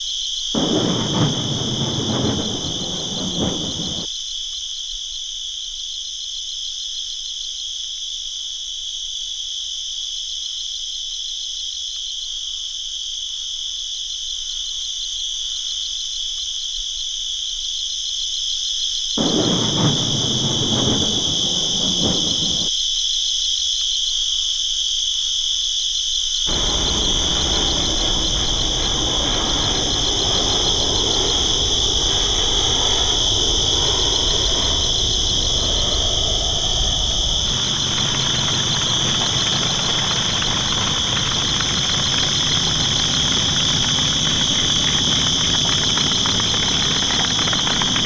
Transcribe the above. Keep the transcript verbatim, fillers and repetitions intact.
(no speech)